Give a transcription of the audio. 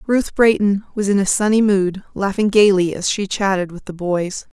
Ruth Brayton was in a sunny mood, laughing gaily as she chatted with the boys.